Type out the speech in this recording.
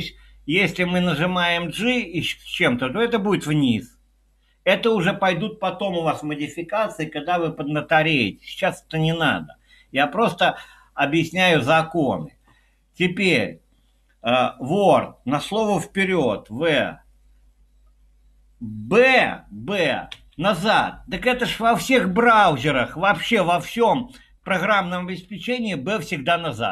Если мы нажимаем G и с чем-то, то это будет вниз. Это уже пойдут потом у вас модификации, когда вы поднатореете. Сейчас это не надо. Я просто объясняю законы. Теперь Word на слово вперед. В. Б. Назад. Так это ж во всех браузерах, вообще во всем программном обеспечении Б всегда назад.